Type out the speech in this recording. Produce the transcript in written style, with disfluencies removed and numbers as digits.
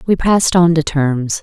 We passed on to terms.